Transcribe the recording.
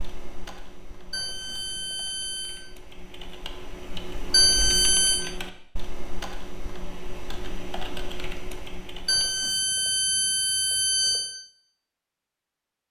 (no speech)